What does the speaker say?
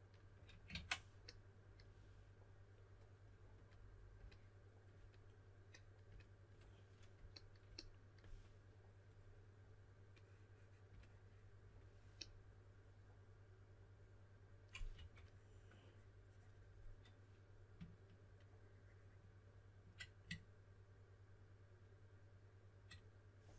(no speech)